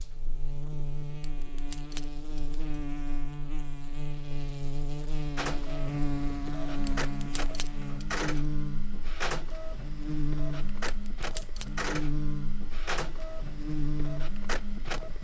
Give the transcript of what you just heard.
(no speech)